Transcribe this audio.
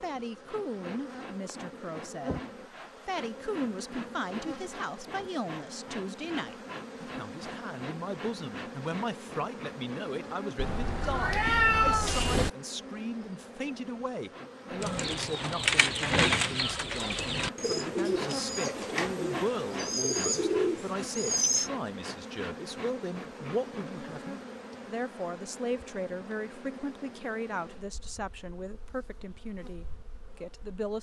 Fatty Coon, Mr. Crow said. Fatty Coon was confined to his house by illness Tuesday night. I found his hand in my bosom, and when my fright let me know it, I was ready to die. I sighed and screamed and fainted away. I luckily said nothing to make to Mr. Johnson, but I began to suspect all the world almost. But I said, try, Mrs. Jervis. Well then, what would you have me? Therefore, the slave trader very frequently carried out this deception with perfect impunity. The bill of